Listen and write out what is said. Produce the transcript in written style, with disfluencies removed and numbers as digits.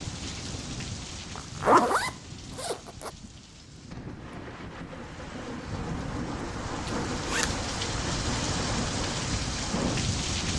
(no speech)